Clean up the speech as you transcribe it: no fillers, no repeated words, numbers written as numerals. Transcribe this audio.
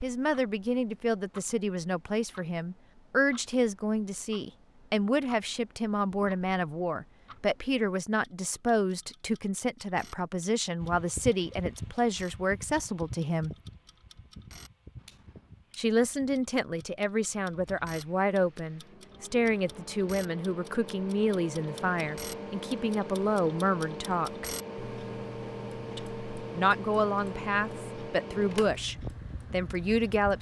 His mother, beginning to feel that the city was no place for him, urged his going to sea, and would have shipped him on board a man of war. But Peter was not disposed to consent to that proposition while the city and its pleasures were accessible to him. She listened intently to every sound with her eyes wide open, staring at the two women who were cooking mealies in the fire and keeping up a low, murmured talk. Not go along paths, but through bush. Then for you to gallop